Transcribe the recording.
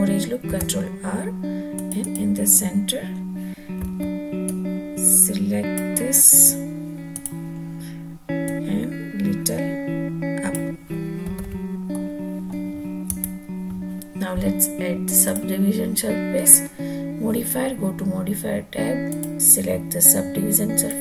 edge loop, Control R, and in the center select this and little up. Now let's add the subdivision surface modifier. Go to modifier tab, select the subdivision surface.